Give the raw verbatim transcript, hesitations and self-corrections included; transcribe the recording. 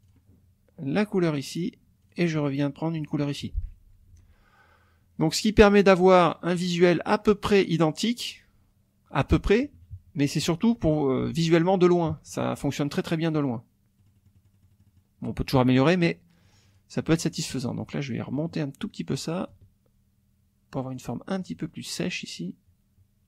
la couleur ici, et je reviens prendre une couleur ici. Donc ce qui permet d'avoir un visuel à peu près identique, à peu près, mais c'est surtout pour euh, visuellement de loin. Ça fonctionne très très bien de loin. Bon, on peut toujours améliorer, mais ça peut être satisfaisant. Donc là, je vais remonter un tout petit peu ça, pour avoir une forme un petit peu plus sèche ici.